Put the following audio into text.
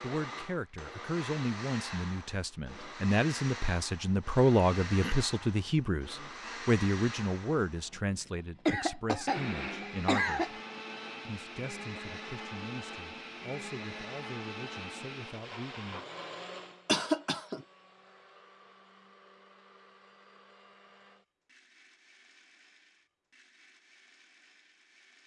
The word character occurs only once in the New Testament, and that is in the passage in the prologue of the Epistle to the Hebrews, where the original word is translated express image in our version. He's destined for the Christian ministry, also with all their religion, so without leaving it.